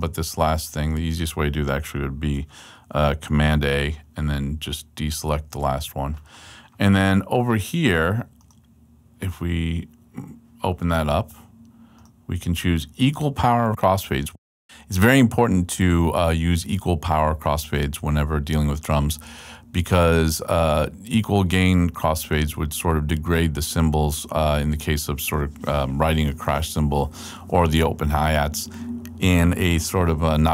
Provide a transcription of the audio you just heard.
But this last thing, the easiest way to do that actually would be Command A and then just deselect the last one. And then over here, if we open that up, we can choose equal power crossfades. It's very important to use equal power crossfades whenever dealing with drums, because equal gain crossfades would sort of degrade the cymbals in the case of sort of writing a crash cymbal or the open hi-hats in a sort of not